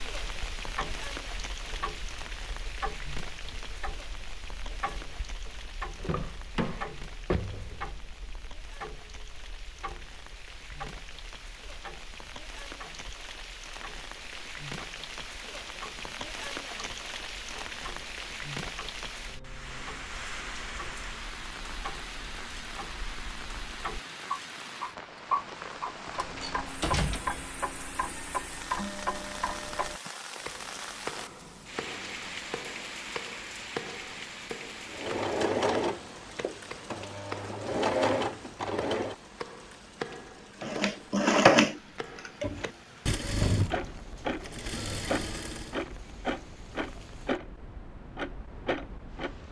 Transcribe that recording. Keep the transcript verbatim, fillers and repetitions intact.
(no speech)